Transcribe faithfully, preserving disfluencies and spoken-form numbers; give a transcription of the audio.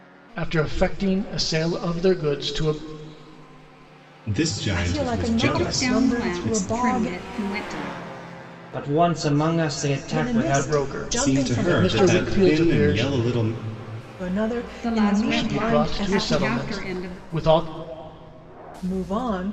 after effecting a sale of their goods to a... This giant like was jealous. But once among us, they attacked without broker. Seemed to her that that thin and yellow little... Another, the last red brought to a settlement with all... Move on.